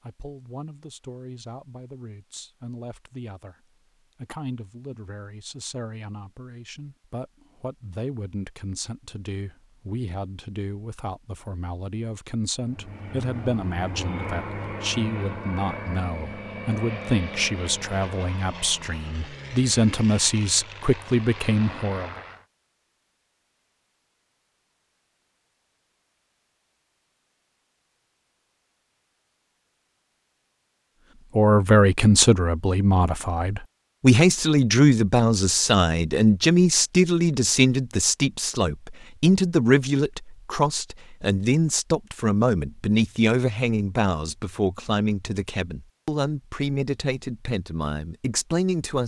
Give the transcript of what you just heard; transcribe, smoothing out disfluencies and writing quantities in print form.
I pulled one of the stories out by the roots and left the other, a kind of literary Caesarean operation. But what they wouldn't consent to do, we had to do without the formality of consent. It had been imagined that she would not know, and would think she was traveling upstream. These intimacies quickly became horrible. Or very considerably modified. We hastily drew the boughs aside, and Jimmy steadily descended the steep slope, entered the rivulet, crossed, and then stopped for a moment beneath the overhanging boughs before climbing to the cabin. Unpremeditated pantomime, explaining to us